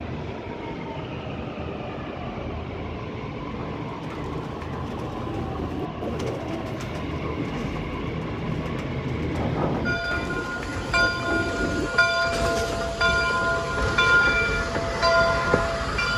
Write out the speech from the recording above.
(no speech)